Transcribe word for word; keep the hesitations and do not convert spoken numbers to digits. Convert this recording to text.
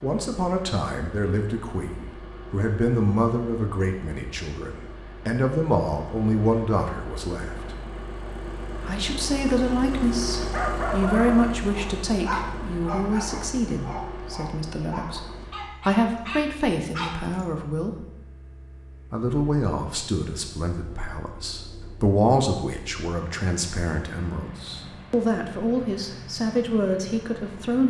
Once upon a time there lived a queen who had been the mother of a great many children, and of them all only one daughter was left. I should say that a likeness you very much wish to take you have always succeeded, said Mister Lennox. I have great faith in your power of will. A little way off stood a splendid palace, the walls of which were of transparent emeralds. All that, for all his savage words, he could have thrown